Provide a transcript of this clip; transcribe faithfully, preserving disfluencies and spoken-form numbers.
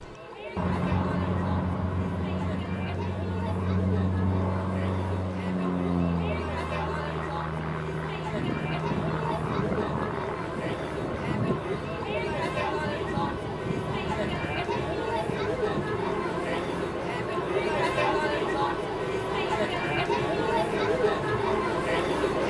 (no speech)